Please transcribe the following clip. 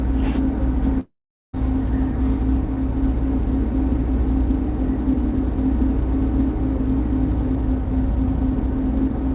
(no speech)